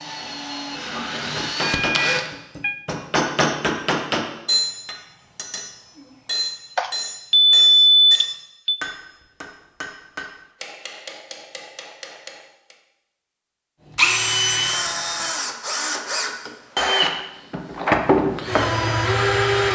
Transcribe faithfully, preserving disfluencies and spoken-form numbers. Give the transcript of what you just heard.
(no speech)